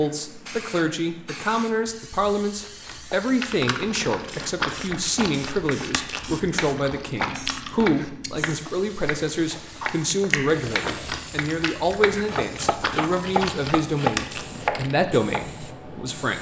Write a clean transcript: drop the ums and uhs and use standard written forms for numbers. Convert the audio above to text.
the clergy, the commoners, the parliaments, everything, in short, except a few seeming privileges, were controlled by the king, who, like his early predecessors, consumed regularly, and nearly always in advance, the revenues of his domain, and that domain was France.